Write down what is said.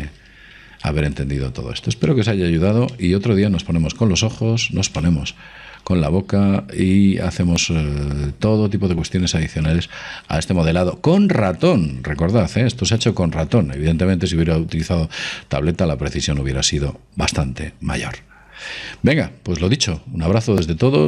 haber entendido todo esto. Espero que os haya ayudado y otro día nos ponemos con los ojos, nos ponemos con la boca y hacemos todo tipo de cuestiones adicionales a este modelado con ratón. Recordad, esto se ha hecho con ratón. Evidentemente, si hubiera utilizado tableta, la precisión hubiera sido bastante mayor. Venga, pues lo dicho, un abrazo desde todos.